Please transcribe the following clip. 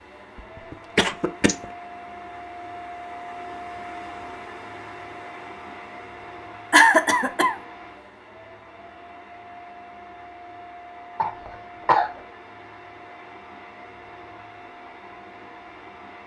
(no speech)